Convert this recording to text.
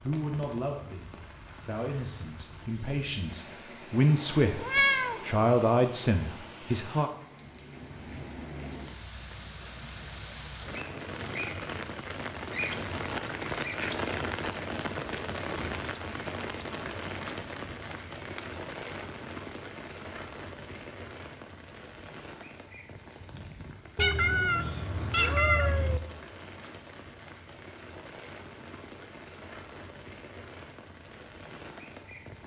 Who would not love thee, thou innocent, impatient, wind-swift, child-eyed sinner? His heart...